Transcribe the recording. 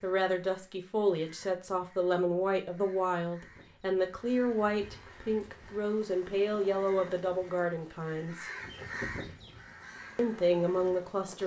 The rather dusky foliage sets off the lemon white of the wild, and the clear white, pink, rose, and pale yellow of the double garden pines. One thing among the cluster